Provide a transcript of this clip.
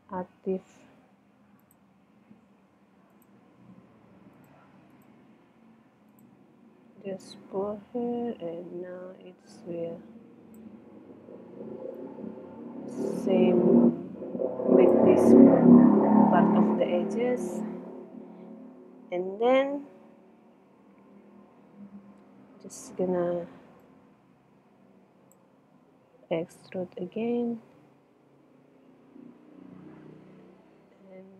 aktif. Just pour here, and now it's where same with this part of the edges, and then just gonna extrude again, and